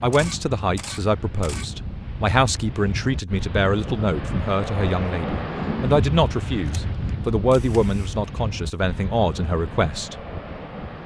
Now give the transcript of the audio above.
I went to the Heights as I proposed. My housekeeper entreated me to bear a little note from her to her young lady, and I did not refuse, for the worthy woman was not conscious of anything odd in her request.